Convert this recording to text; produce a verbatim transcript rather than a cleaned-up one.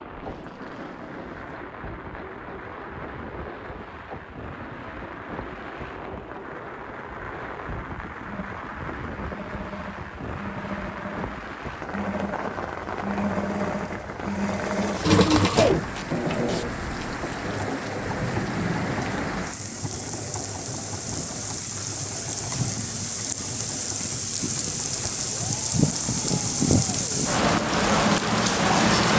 (no speech)